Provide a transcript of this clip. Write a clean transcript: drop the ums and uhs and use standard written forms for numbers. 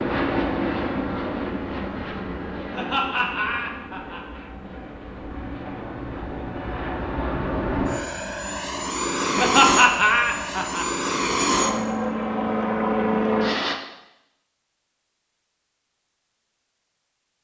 (no speech)